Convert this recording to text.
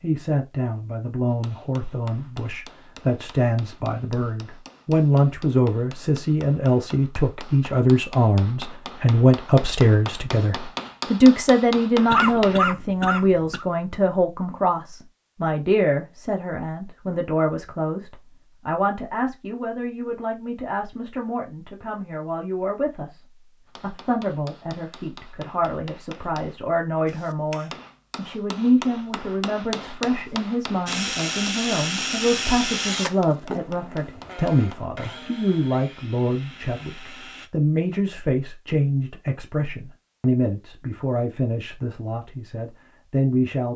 He sat down by the blown hawthorn bush that stands by the burn. When lunch was over, Cissy and Elsie took each other's arms and went upstairs together. The Duke said that he did not know of anything on wheels going to Holcombe Cross. "My dear," said her aunt, when the door was closed, "I want to ask you whether you would like me to ask Mr. Morton to come here while you are with us." A thunderbolt at her feet could hardly have surprised or annoyed her more, and she would meet him with the remembrance fresh in his mind as in her own of those passages of love at Rufford. "Tell me, father, do you like Lord Chadwick?" The Major's face changed expression. "20 minutes before I finish this lot," he said. "Then we shall